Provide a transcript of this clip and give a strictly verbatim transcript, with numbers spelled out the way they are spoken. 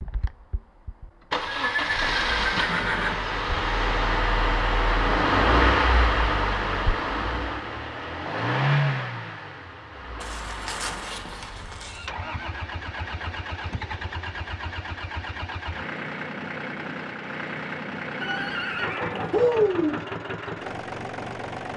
Woo!